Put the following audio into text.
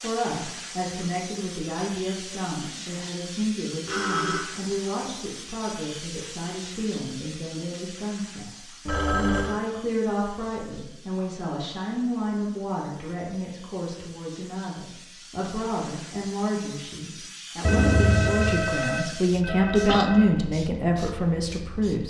Torah has connected with the IDF summit and had a singular time, and we watched its progress with excited feelings until nearly sunset. When the sky cleared off brightly, and we saw a shining line of water directing its course towards another, a broader and larger sheet. At one of these orchard grounds, we encamped about noon to make an effort for Mr. Preuss.